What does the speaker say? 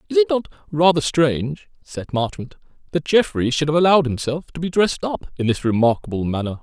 "Is it not rather strange," said Marchmont, "that Geoffrey should have allowed himself to be dressed up in this remarkable manner?"